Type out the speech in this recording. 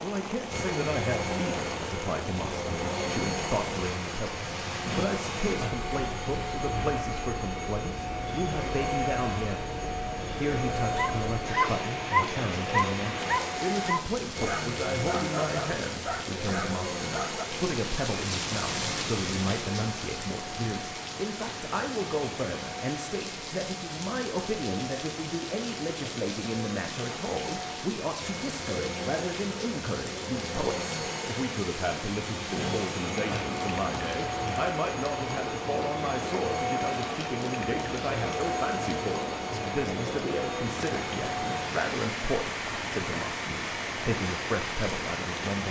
Well, I can't say that I have either, replied Demosthenes, chewing thoughtfully on the pebbles. But I suppose complaint books are the places for complaints. You have bacon down here. Here he touched an electric button, and a tone came in answer. In the complaint book which I hold in my hand, returned Demosthenes, putting a pebble in his mouth so that he might enunciate more clearly. In fact, I will go further and state that it is my opinion that if we do any legislating in the matter at all, we ought to discourage rather than encourage these poets. If we could have had political organizations in my day, I might not have had to fall on my sword to get out of keeping an engagement I had no fancy for. Business that we haven't considered yet, and it's rather important, said Demosthenes, taking a fresh pebble out of his one